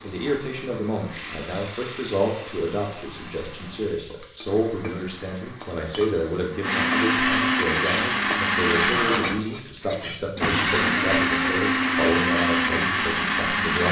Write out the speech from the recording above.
In the irritation of the moment, I now first resolved to adopt his suggestion seriously. So, will you understand me when I say that I would have given £100 for a diamond if there was no other reason to stop Mr. Stepney from dropping the third, following on our flight because he threatened the ground?